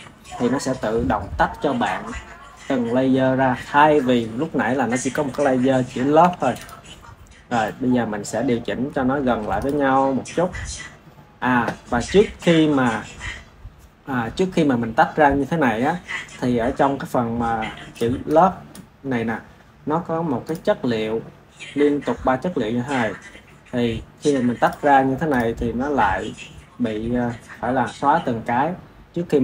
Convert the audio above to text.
thì nó sẽ tự động tách cho bạn từng layer ra, thay vì lúc nãy là nó chỉ có một cái layer chỉ lớp thôi. Rồi bây giờ mình sẽ điều chỉnh cho nó gần lại với nhau một chút. Và trước khi mà mình tách ra như thế này á, thì ở trong cái phần mà chữ lớp này nè, nó có một cái chất liệu liên tục 3 chất liệu như thế này. Thì khi mà mình tách ra như thế này thì nó lại bị phải là xóa từng cái trước khi